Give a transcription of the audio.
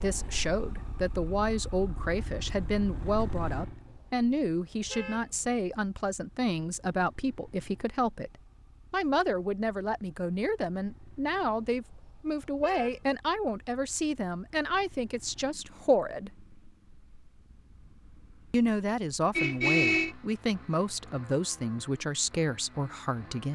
This showed that the wise old crayfish had been well brought up and knew he should not say unpleasant things about people if he could help it. My mother would never let me go near them, and now they've moved away and I won't ever see them, and I think it's just horrid. You know, that is often the way we think most of those things which are scarce or hard to get.